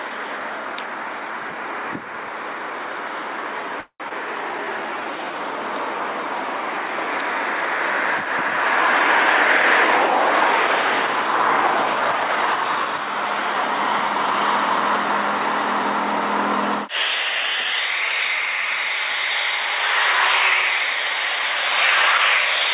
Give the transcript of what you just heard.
(no speech)